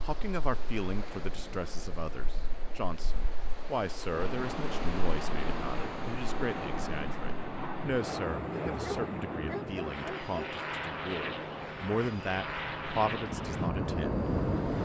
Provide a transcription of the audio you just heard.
Talking of our feeling for the distresses of others. Johnson. Why, sir, there is much noise made about it, and it is greatly exaggerated. No, sir, we have a certain degree of feeling to prompt us to do good. More than that, Providence does not attend.